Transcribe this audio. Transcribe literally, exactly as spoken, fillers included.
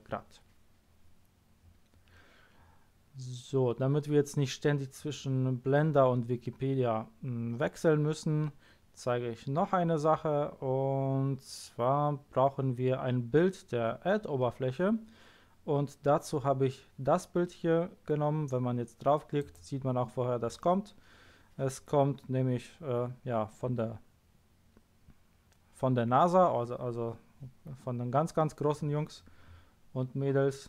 glatt. So, damit wir jetzt nicht ständig zwischen Blender und Wikipedia mh, wechseln müssen, zeige ich noch eine Sache, und zwar brauchen wir ein Bild der Add-Oberfläche, und dazu habe ich das Bild hier genommen. Wenn man jetzt draufklickt, sieht man auch, woher das kommt. Es kommt nämlich äh, ja, von der von der NASA, also, also von den ganz, ganz großen Jungs und Mädels.